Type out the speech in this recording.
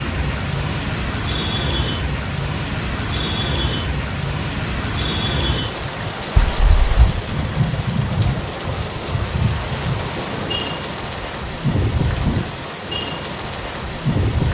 (no speech)